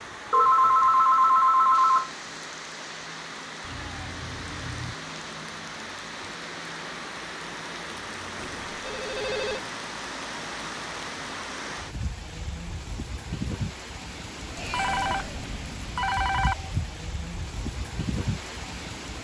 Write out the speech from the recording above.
(no speech)